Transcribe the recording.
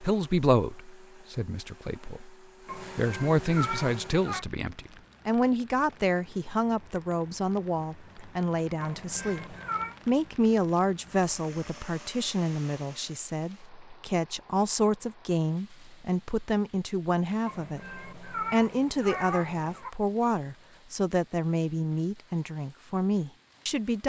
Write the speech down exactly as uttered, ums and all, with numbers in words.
"Hills be blowed," said Mister Claypole. "There's more things besides tills to be emptied." And when he got there he hung up the robes on the wall and lay down to sleep. "Make me a large vessel with a partition in the middle," she said. "Catch all sorts of game and put them into one half of it, and into the other half pour water, so that there may be meat and drink for me. It should be